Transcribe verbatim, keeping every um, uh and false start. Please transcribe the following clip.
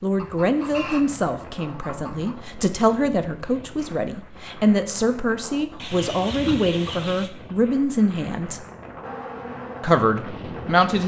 Lord Grenville himself came presently to tell her that her coach was ready, and that Sir Percy was already waiting for her, ribbons in hand. Covered, mounted